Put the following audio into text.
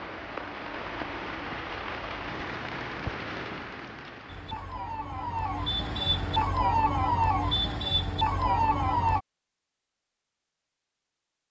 (no speech)